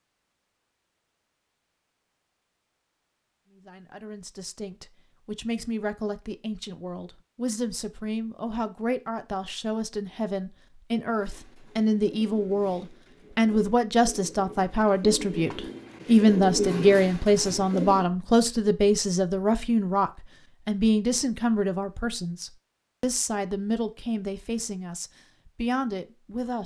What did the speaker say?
Thine utterance distinct, which makes me recollect the ancient world. Wisdom supreme, oh how great art thou showest in heaven, in earth, and in the evil world, and with what justice doth thy power distribute. Even thus did Geryon place us on the bottom, close to the bases of the rough-hewn rock, and being disencumbered of our persons. This side the middle came they facing us, beyond it with us.